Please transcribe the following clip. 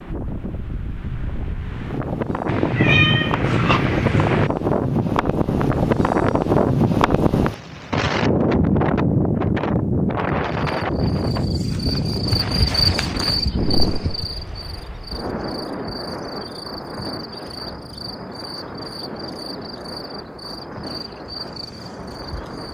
(no speech)